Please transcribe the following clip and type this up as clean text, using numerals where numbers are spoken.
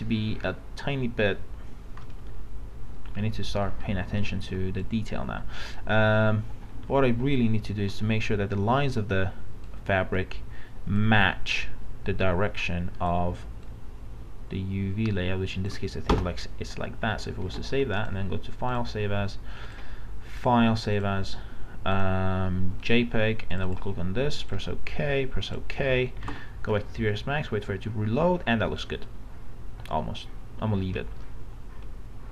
to be a tiny bit, I need to start paying attention to the detail now. What I really need to do is to make sure that the lines of the fabric match the direction of the UV layout, which in this case I think it's like that. So if I was to save that and then go to File, Save As, File, Save As, JPEG, and I will click on this, press OK, go back to 3ds Max, wait for it to reload, and that looks good. Almost. I'm gonna leave it.